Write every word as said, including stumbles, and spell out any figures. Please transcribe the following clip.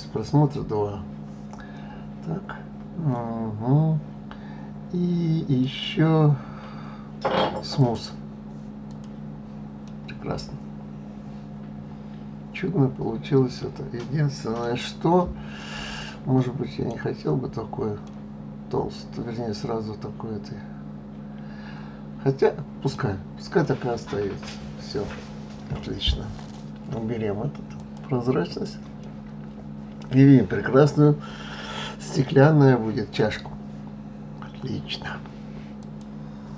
Просмотр два. Так. Угу. И еще смус. Прекрасно. Чудно получилось это. Единственное, что, может быть, я не хотел бы такое толстое, вернее, сразу такое это. Хотя, пускай, пускай такая остается. Все, отлично. Уберем эту прозрачность. И видим прекрасную стеклянную будет чашку. Отлично.